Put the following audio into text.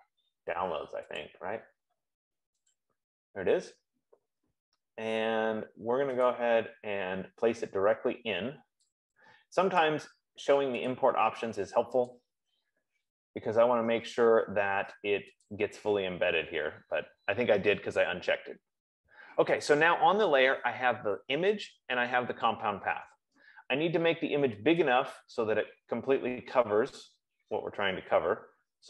downloads, I think, right? There it is. And we're going to go ahead and place it directly in. Sometimes showing the import options is helpful because I want to make sure that it gets fully embedded here, but I think I did because I unchecked it. Okay, so now on the layer, I have the image and I have the compound path. I need to make the image big enough so that it completely covers what we're trying to cover.